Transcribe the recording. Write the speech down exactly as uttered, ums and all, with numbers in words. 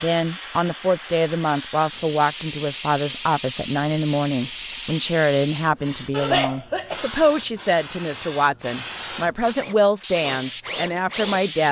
Then, on the fourth day of the month, Roscoe walked into his father's office at nine in the morning, when Sheridan happened to be alone. "Suppose," she said to Mister Watson, "my present will stands, and after my death,